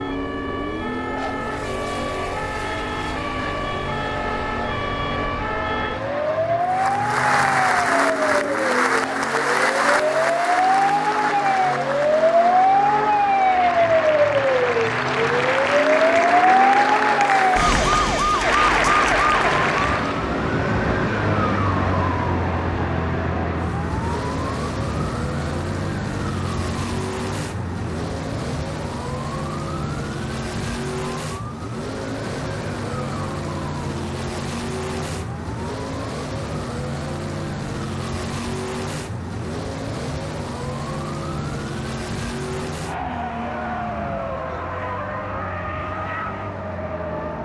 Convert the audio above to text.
(no speech)